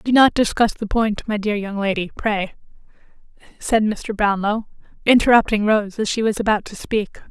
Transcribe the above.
"Do not discuss the point, my dear young lady, pray," said Mr. Brownlow, interrupting Rose as she was about to speak.